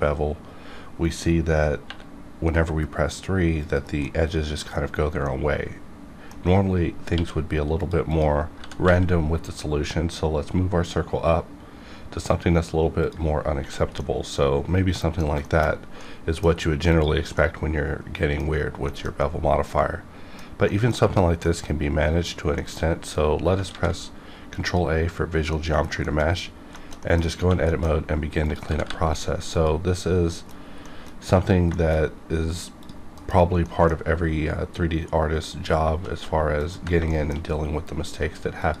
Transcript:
bevel, we see that whenever we press 3 that the edges just kind of go their own way. Normally things would be a little bit more random with the solution, so let's move our circle up to something that's a little bit more unacceptable. So maybe something like that is what you would generally expect when you're getting weird with your bevel modifier. But even something like this can be managed to an extent, so let us press Ctrl A for visual geometry to mesh and just go in edit mode and begin the cleanup process. So this is something that is probably part of every 3D artist's job as far as getting in and dealing with the mistakes that happen